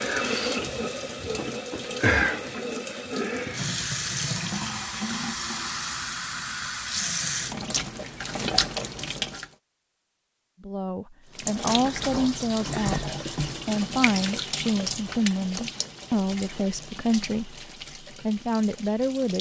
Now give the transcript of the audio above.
Blow, and all studding sails out, and find she was from Finland. Sailed the face of the country, and found it better wooded